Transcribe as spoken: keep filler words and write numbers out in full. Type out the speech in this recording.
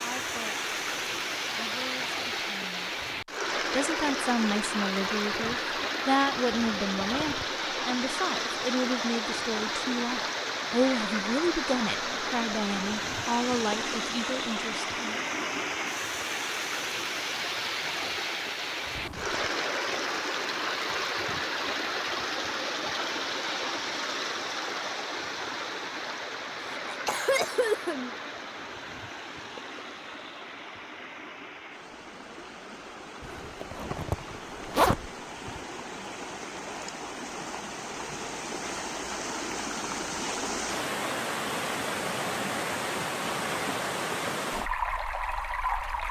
Doesn't that sound nice and alliterative? That wouldn't have been romantic, and besides, it would have made the story too long. Oh, have you really begun it? Cried Diana, all alight with eager interest.